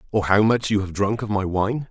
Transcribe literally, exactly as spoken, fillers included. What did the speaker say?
or how much you have drunk of my wine?